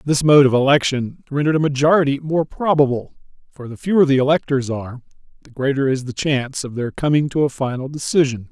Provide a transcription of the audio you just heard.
This mode of election rendered a majority more probable, for the fewer the electors are, the greater is the chance of their coming to a final decision.